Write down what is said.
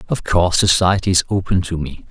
Of course, society is open to me.